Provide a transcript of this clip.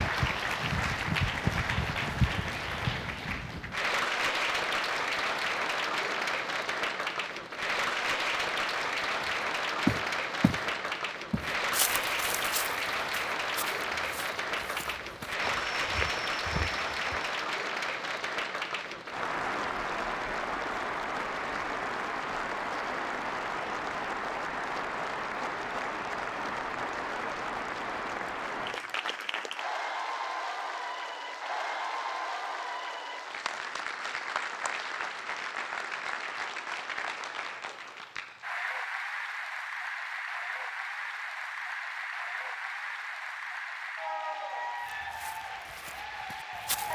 (no speech)